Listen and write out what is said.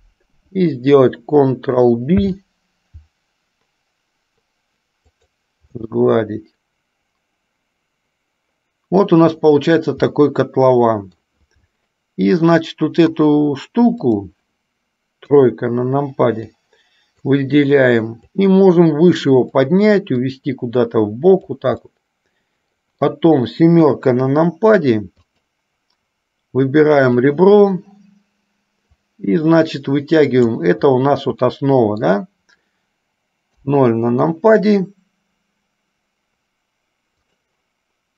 И сделать Ctrl-B. Сгладить. Вот у нас получается такой котлован. И значит вот эту штуку, тройка на нампаде, выделяем. И можем выше его поднять, увести куда-то в бок. Вот так вот. Потом семерка на нампаде. Выбираем ребро. И значит вытягиваем. Это у нас вот основа, да? 0 на нампаде.